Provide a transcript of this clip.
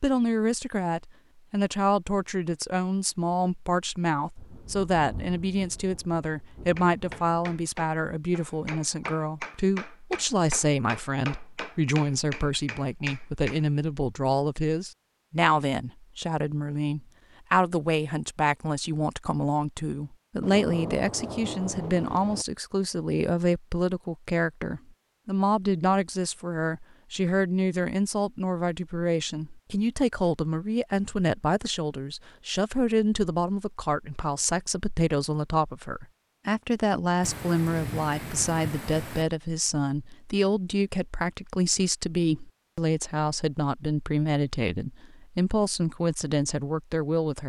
spit on the aristocrat, and the child tortured its own small, parched mouth, so that, in obedience to its mother, it might defile and bespatter a beautiful, innocent girl. What shall I say, my friend? Rejoined Sir Percy Blakeney, with that inimitable drawl of his. Now then, shouted Merlin, out of the way, hunchback, unless you want to come along too. But lately, the executions had been almost exclusively of a political character. The mob did not exist for her. She heard neither insult nor vituperation. Can you take hold of Marie Antoinette by the shoulders, shove her into the bottom of a cart, and pile sacks of potatoes on the top of her? After that last glimmer of light beside the deathbed of his son, the old Duke had practically ceased to be. Lade's house had not been premeditated. Impulse and coincidence had worked their will with